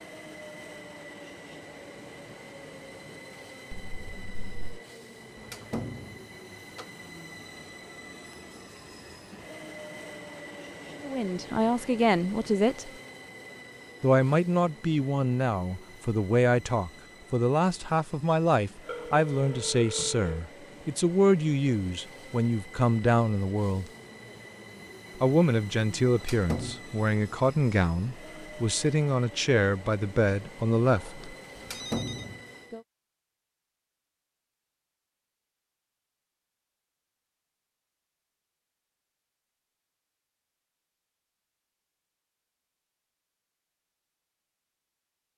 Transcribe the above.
Wind, I ask again, what is it? Though I might not be one now, for the way I talk, for the last half of my life, I've learned to say sir. It's a word you use when you've come down in the world. A woman of genteel appearance, wearing a cotton gown, was sitting on a chair by the bed on the left.